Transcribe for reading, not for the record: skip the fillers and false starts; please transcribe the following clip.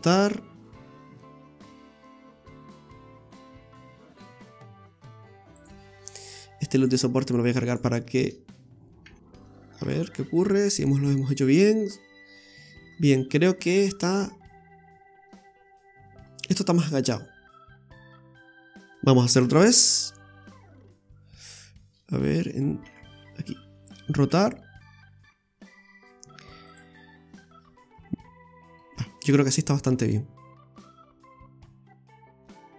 Este loot de soporte me lo voy a cargar para que... A ver qué ocurre, si lo hemos hecho bien. Bien, creo que está... Esto está más agachado. Vamos a hacer otra vez. A ver, aquí. Rotar. Yo creo que así está bastante bien.